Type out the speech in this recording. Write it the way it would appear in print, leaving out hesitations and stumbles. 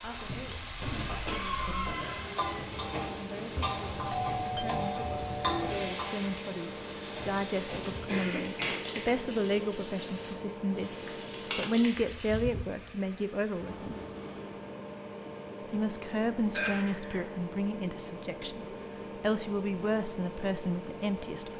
Apoyé. Biopic é muito bom. Eu gostei muito por isso. Dad jested upcomingly. The best of the Lego profession consists in this, that when you get fairly at work, you may give over working. You must curb and restrain your spirit and bring it into subjection, else you will be worse than a person with the emptiest